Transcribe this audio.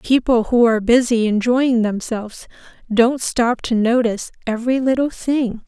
People who are busy enjoying themselves don't stop to notice every little thing.